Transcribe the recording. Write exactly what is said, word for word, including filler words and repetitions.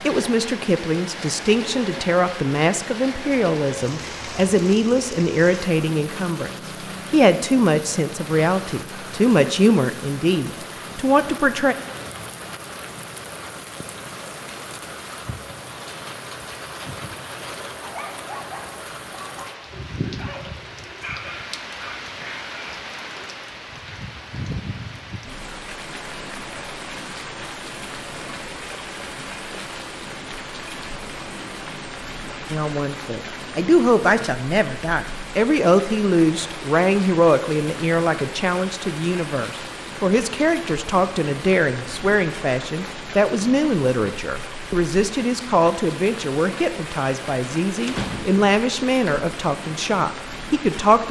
It was Mister Kipling's distinction to tear off the mask of imperialism as a needless and irritating encumbrance. He had too much sense of reality, too much humor, indeed, to want to portray on one foot. I do hope I shall never die. Every oath he loosed rang heroically in the ear like a challenge to the universe, for his characters talked in a daring, swearing fashion that was new in literature. He resisted his call to adventure, were hypnotized by his easy and lavish manner of talking shop. He could talk